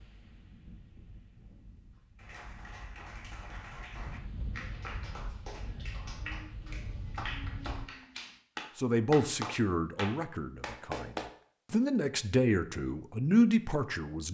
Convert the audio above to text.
So they both secured a record of a kind. Within the next day or two, a new departure was